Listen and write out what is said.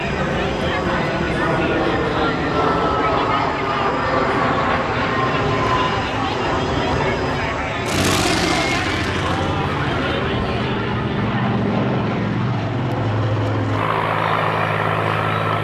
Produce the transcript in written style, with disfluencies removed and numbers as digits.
(no speech)